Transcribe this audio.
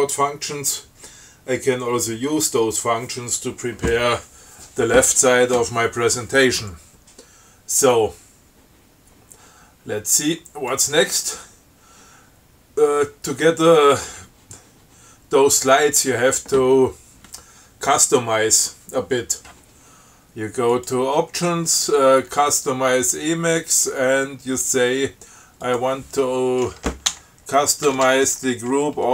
functions. I can also use those functions to prepare the left side of my presentation. So let's see what's next. To get those slides, you have to customize a bit. You go to Options, Customize Emacs, and you say I want to customize the group